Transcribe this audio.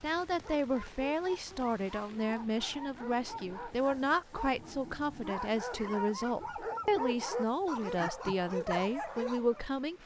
Now that they were fairly started on their mission of rescue, they were not quite so confident as to the result. At least snowed with us the other day when we were coming